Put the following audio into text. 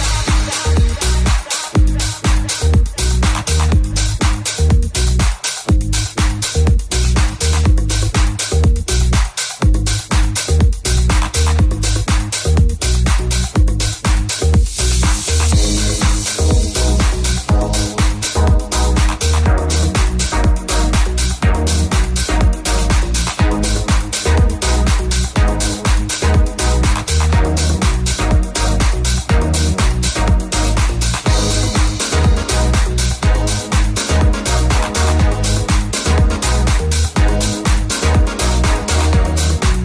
(no speech)